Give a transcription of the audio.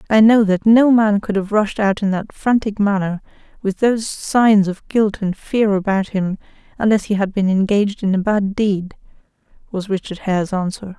I know that no man could have rushed out in that frantic manner, with those signs of guilt and fear about him, unless he had been engaged in a bad deed," was Richard Hare's answer.